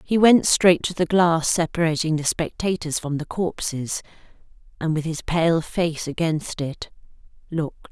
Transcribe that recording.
He went straight to the glass separating the spectators from the corpses, and with his pale face against it, looked.